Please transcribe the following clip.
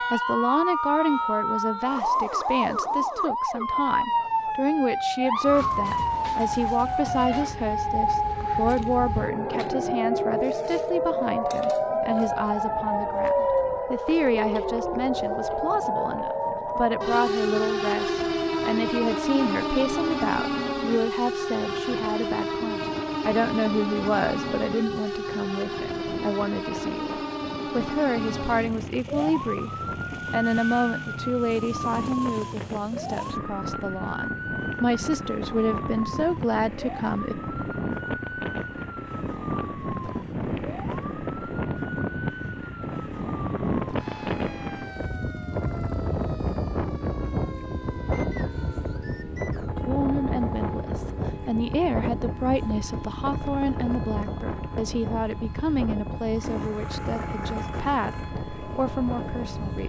As the lawn at Gardencourt was a vast expanse, this took some time, during which she observed that, as he walked beside his hostess, Lord Warburton kept his hands rather stiffly behind him, and his eyes upon the ground. The theory I have just mentioned was plausible enough, but it brought her little rest, and if you had seen her pacing about, you would have said she had a bad conscience. I don't know who he was, but I didn't want to come with him. I wanted to see you. With her his parting was equally brief, and in a moment the two ladies saw him move with long steps across the lawn. My sisters would have been so glad to come if warm and windless, and the air had the brightness of the hawthorn and the blackbird, as he thought it becoming in a place over which death had just passed, or for more personal reasons.